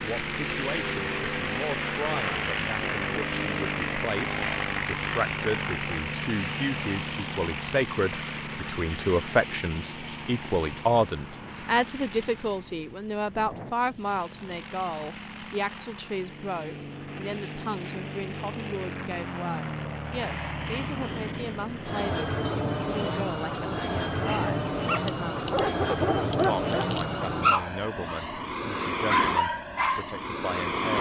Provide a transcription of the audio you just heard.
What situation could be more trying than that in which he would be placed, distracted between two duties equally sacred, between two affections equally ardent? To add to the difficulty, when they were about 5 miles from their goal, the axle trees broke, and then the tongues of green cottonwood gave way. "Yes, these are what my dear mother played with when she was a little girl like Elsie Bride," said Martin. Martin, that young nobleman, easy gentleman, protected by entail